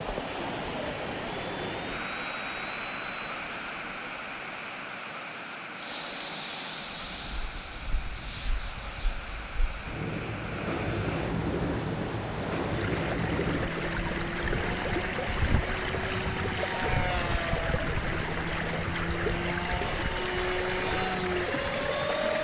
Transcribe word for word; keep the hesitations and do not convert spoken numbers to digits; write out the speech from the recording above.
(no speech)